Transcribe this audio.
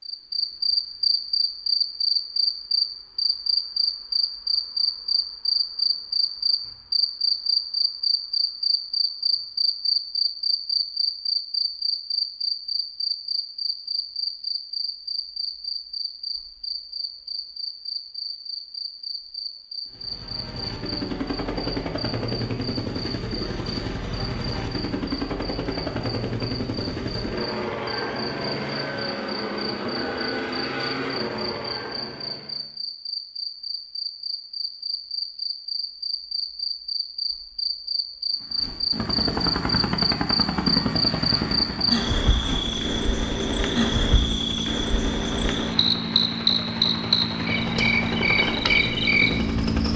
(no speech)